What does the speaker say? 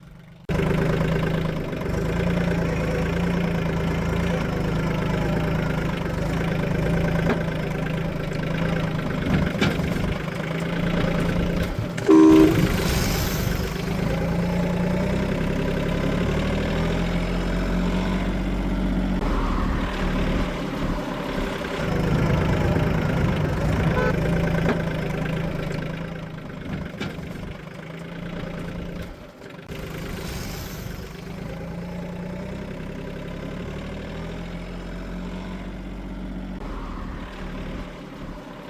(no speech)